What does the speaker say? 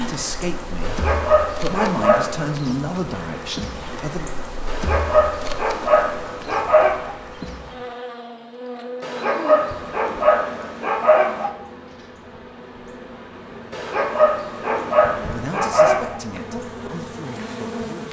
escape me, but my mind was turned in another direction. Without suspecting it, on the floor.